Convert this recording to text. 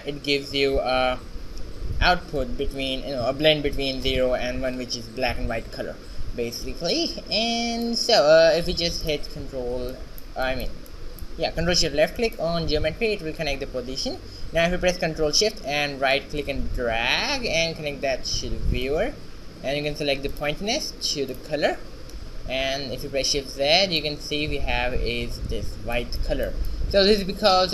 it gives you a output between, a blend between 0 and 1, which is black and white color basically. And so if we just hit Control Shift left click on geometry, it will connect the position. Now if we press Control Shift and right click and drag and connect that to the viewer, and you can select the pointiness to the color, and if you press Shift Z, you can see we have is this white color. So this is because